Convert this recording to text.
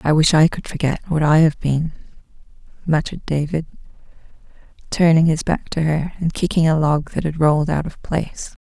I wish I could forget what I have been, muttered David, turning his back to her and kicking a log that had rolled out of place.